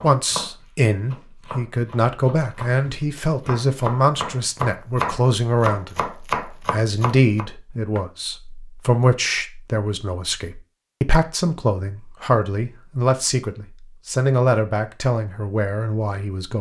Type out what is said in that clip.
Once in, he could not go back, and he felt as if a monstrous net were closing around him, as indeed it was, from which there was no escape. He packed some clothing, hurriedly, and left secretly, sending a letter back telling her where and why he was going.